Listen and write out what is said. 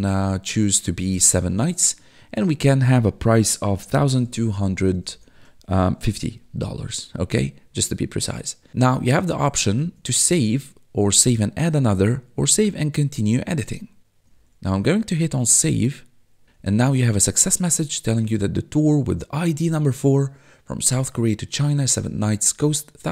Now choose to be 7 nights, and we can have a price of $1,250, okay, just to be precise. Now you have the option to save, or save and add another, or save and continue editing. Now I'm going to hit on save, and now you have a success message telling you that the tour with ID number 4 from South Korea to China, 7 nights, cost